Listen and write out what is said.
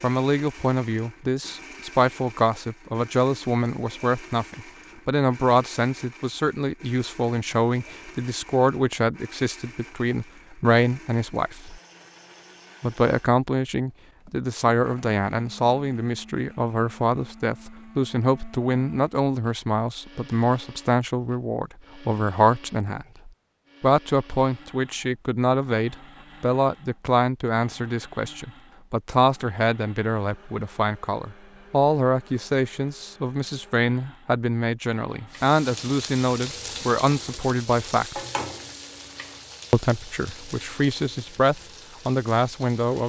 From a legal point of view, this spiteful gossip of a jealous woman was worth nothing, but in a broad sense it was certainly useful in showing the discord which had existed between Mrain and his wife. But by accomplishing the desire of Diana and solving the mystery of her father's death, Lucien hoped to win not only her smiles, but the more substantial reward of her heart and hand. Brought to a point which she could not evade, Bella declined to answer this question, but tossed her head and bit her lip with a fine color. All her accusations of Mrs. Vrain had been made generally, and as Lucien noted, were unsupported by fact. Temperature, which freezes its breath on the glass window